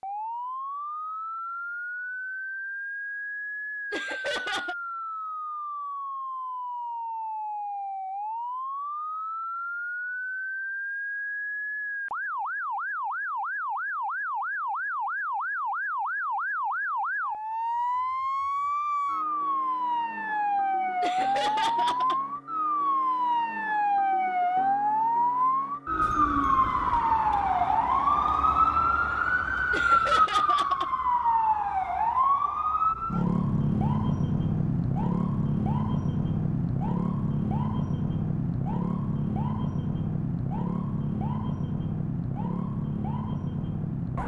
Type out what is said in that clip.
(no speech)